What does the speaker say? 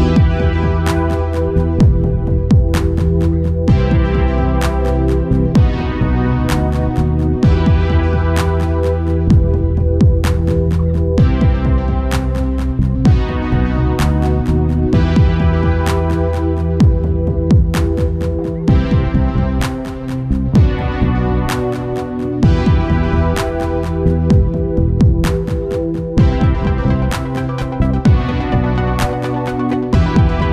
(no speech)